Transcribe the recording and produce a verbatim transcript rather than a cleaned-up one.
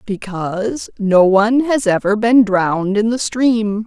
because no one has ever been drowned in the stream.